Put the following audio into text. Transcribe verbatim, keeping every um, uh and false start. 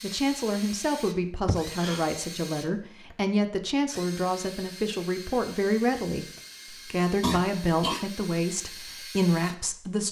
The Chancellor himself would be puzzled how to write such a letter, and yet the Chancellor draws up an official report very readily, gathered by a belt at the waist, in wraps the